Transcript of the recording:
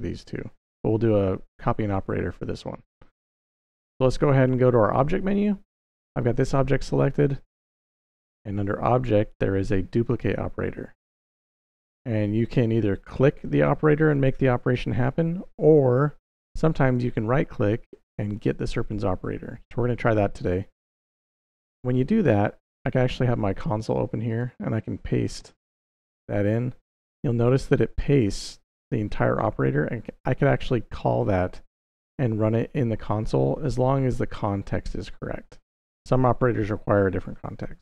these two. But we'll do a copying operator for this one. So let's go ahead and go to our object menu. I've got this object selected, and under object there is a duplicate operator. And you can either click the operator and make the operation happen, or sometimes you can right click and get the Serpens operator. So we're going to try that today. When you do that, I can actually have my console open here and I can paste that in. You'll notice that it pastes the entire operator, and I could actually call that and run it in the console as long as the context is correct. Some operators require a different context.